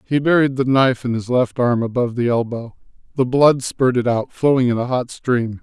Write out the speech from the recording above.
He buried the knife in his left arm above the elbow. The blood spurted out, flowing in a hot stream.